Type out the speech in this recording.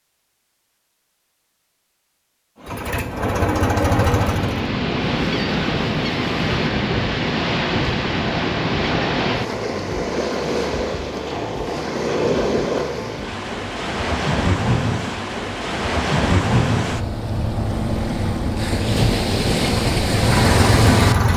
(no speech)